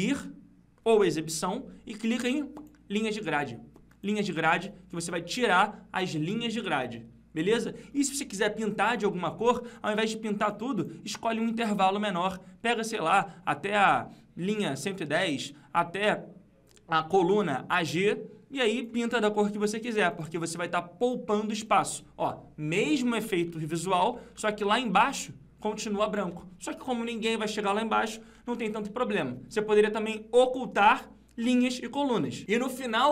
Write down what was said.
ou exibição e clica em linhas de grade. Linhas de grade, que você vai tirar as linhas de grade, beleza? E se você quiser pintar de alguma cor, ao invés de pintar tudo, escolhe um intervalo menor. Pega, sei lá, até a linha 110, até a coluna AG, e aí pinta da cor que você quiser, porque você vai estar poupando espaço. Ó, mesmo efeito visual, só que lá embaixo continua branco. Só que como ninguém vai chegar lá embaixo, não tem tanto problema. Você poderia também ocultar linhas e colunas. E no final